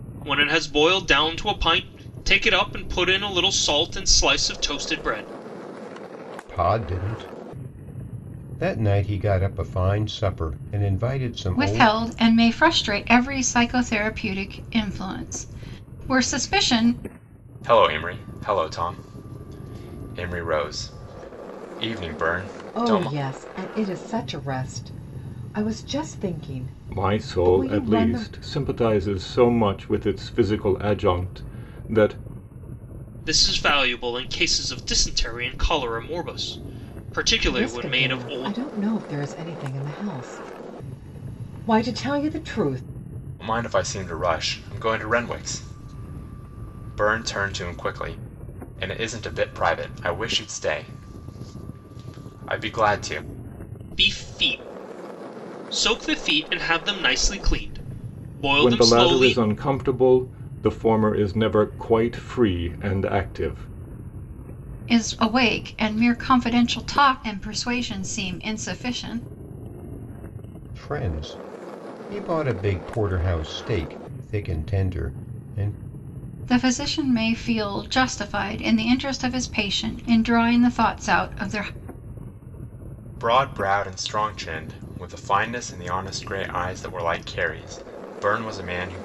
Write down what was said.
When it has boiled down to a pint, take it up and put in a little salt and slice of toasted bread. Pod didn't. That night he got up a fine supper and invited some withheld and may frustrate every psychotherapeutic influence. Where suspicion... Hello, Amory. Hello, Tom. Amory rose. Evening, Bern. Oh, yes, and it is such a rest. I was just thinking... My soul, at least, sympathizes so much with its physical adjunct that... This is valuable in cases of dysentery and cholera morbus, particularly when made of old... I don't know if there is anything in the house. Why, to tell you the truth... Don't mind if I seem to rush. I'm going to Renwick's. Bern turned to him quickly. And it isn't a bit private. I wish you'd stay. I'd be glad to. Beef feet. Soak the feet and have them nicely cleaned. Boil them slowly. When the latter is uncomfortable, the former is never quite free and active. Is awake, and mere confidential talk and persuasion seem insufficient. Friends. He bought a big porterhouse steak, thick and tender, and... The physician may feel justified in the interest of his patient in drawing the thoughts out of their... Broad-browed and strong-chinned, with the fineness in the honest gray eyes that were like Carrie's, Bern was a man who